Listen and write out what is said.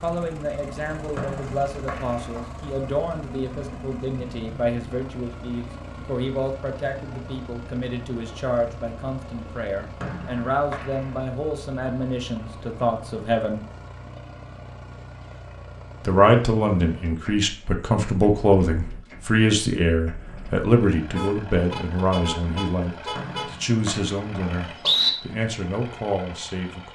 Following the example of the blessed apostles, he adorned the episcopal dignity by his virtuous deeds, for he both protected the people committed to his charge by constant prayer, and roused them by wholesome admonitions to thoughts of heaven. The ride to London increased by comfortable clothing, free as the air, at liberty to go to bed and rise when he liked, to choose his own dinner, to answer no call save